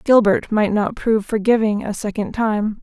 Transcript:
Gilbert might not prove forgiving a second time,